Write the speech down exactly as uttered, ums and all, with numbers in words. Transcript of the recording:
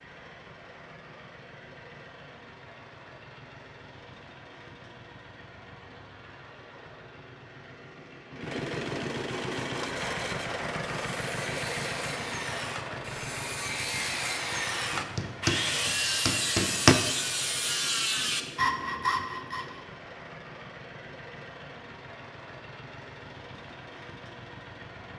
(no speech)